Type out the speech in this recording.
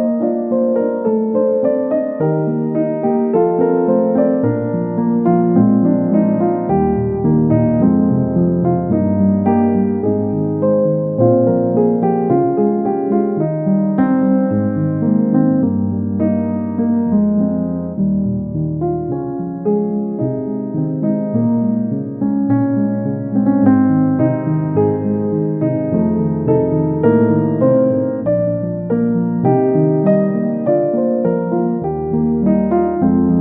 (no speech)